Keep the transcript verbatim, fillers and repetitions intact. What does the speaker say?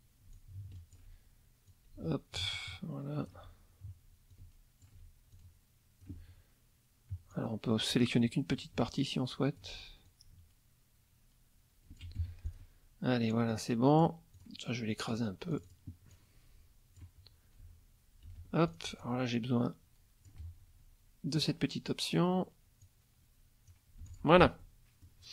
Up, voilà. Alors on peut sélectionner qu'une petite partie si on souhaite. Allez, voilà, c'est bon. Ça, je vais l'écraser un peu. Hop, alors là j'ai besoin de cette petite option. Voilà.